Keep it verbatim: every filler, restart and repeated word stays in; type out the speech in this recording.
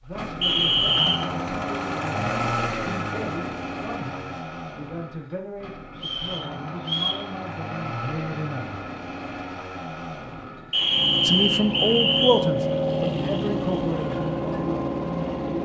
began to venerate applause and with Maya Magdalene greater than ever. To me from all quarters of every corporation,